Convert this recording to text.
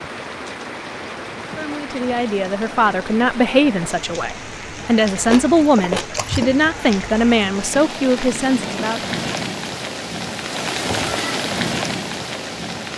Firmly to the idea that her father could not behave in such a way, and as a sensible woman, she did not think that a man with so few of his senses about him